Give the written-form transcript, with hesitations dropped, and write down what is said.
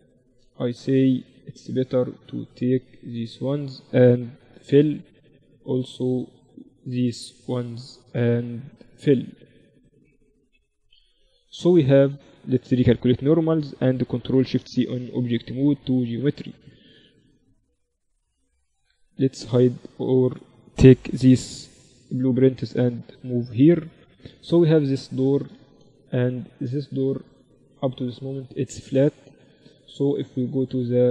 I say it's better to take these ones and fill, also these ones and fill. So we have, let's recalculate normals and control shift C on object mode to geometry. Let's hide or take these blueprints and move here. So we have this door, and this door up to this moment it's flat. So if we go to the